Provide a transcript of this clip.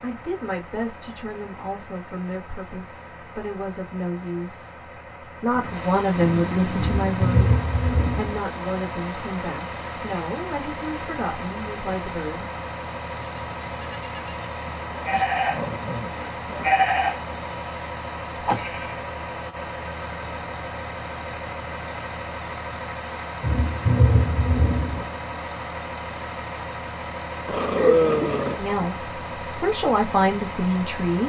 I did my best to turn them also from their purpose, but it was of no use. Not one of them would listen to my words, and not one of them came back. No, I haven't forgotten, replied the bird. Where shall I find the singing tree?